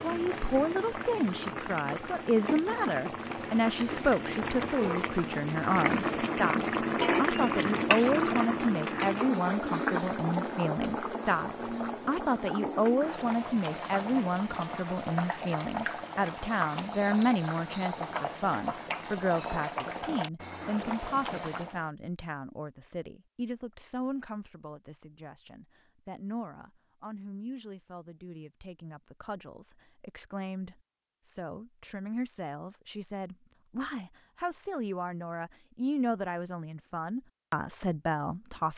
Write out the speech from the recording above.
"Why, you poor little thing!" she cried. "What is the matter?" And as she spoke she took the little creature in her arms. "Dot, I thought that you always wanted to make everyone comfortable in your feelings. Dot, I thought that you always wanted to make everyone comfortable in your feelings. Out of town there are many more chances for fun, for girls past 16, than can possibly be found in town or the city." Edith looked so uncomfortable at this suggestion that Nora, on whom usually fell the duty of taking up the cudgels, exclaimed. So, trimming her sails, she said, "Why, how silly you are, Nora! You know that I was only in fun." "Ah," said Belle, tossing